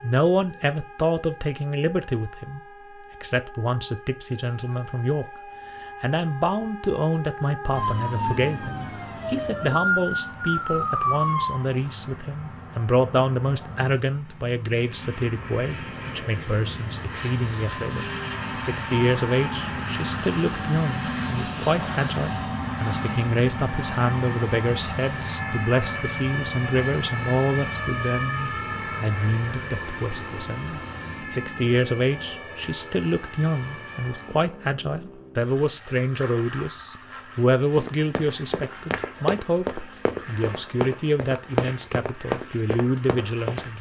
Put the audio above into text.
No one ever thought of taking a liberty with him, except once a tipsy gentleman from York, and I'm bound to own that my papa never forgave him. He set the humblest people at once on their ease with him, and brought down the most arrogant by a grave satiric way, which made persons exceedingly afraid of him. At 60 years of age, she still looked young, and was quite agile, and as the king raised up his hand over the beggars' heads to bless the fields and rivers and all that stood then, I dreamed that west December. At 60 years of age, she still looked young, and was quite agile. Whatever was strange or odious, whoever was guilty or suspected, might hope, in the obscurity of that immense capital, to elude the vigilance of